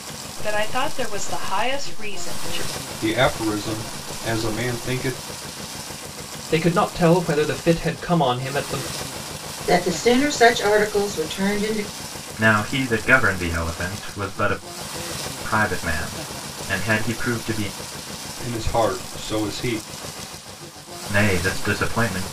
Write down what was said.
But I thought there was the highest reason to... The aphorism, as a man thinketh... They could not tell whether the fit had come on him at the... That the sooner such articles were turned into... Now he that governed the elephant was but a private man, and had he proved to be... In his heart, so is he. Nay, this disappointment